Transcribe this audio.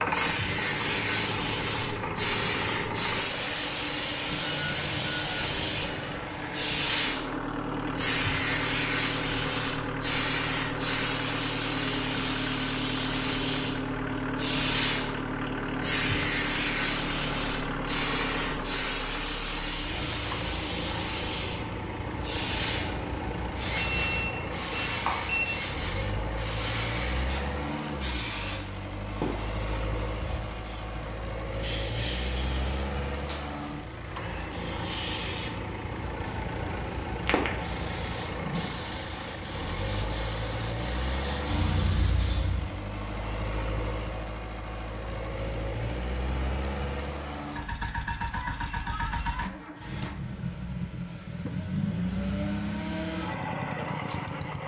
(no speech)